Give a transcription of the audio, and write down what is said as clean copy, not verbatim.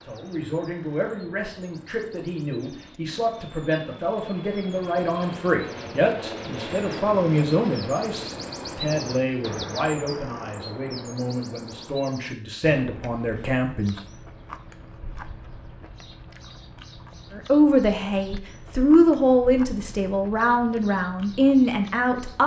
So, resorting to every wrestling trick that he knew, he sought to prevent the fellow from getting the right arm free. Yet, instead of following his own advice, Tad lay with wide open eyes, awaiting the moment when the storm should descend upon their camp. Over the hay, through the hole into the stable, round and round, in and out,